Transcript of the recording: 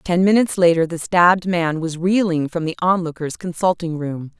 10 minutes later, the stabbed man was reeling from the onlookers' consulting room.